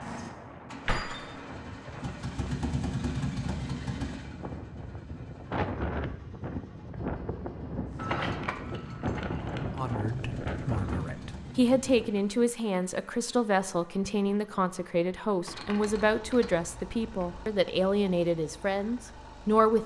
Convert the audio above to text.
Honored Margaret. He had taken into his hands a crystal vessel containing the consecrated host and was about to address the people that alienated his friends, nor with